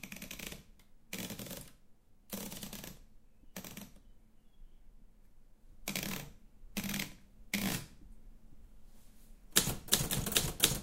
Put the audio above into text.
(no speech)